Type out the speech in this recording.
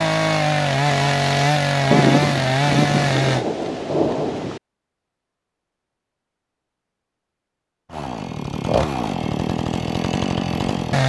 (no speech)